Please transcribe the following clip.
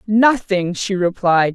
Nothing, she replied.